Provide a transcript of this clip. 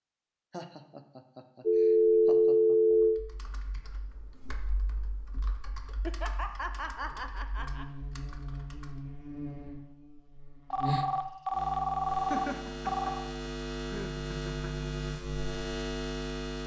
(no speech)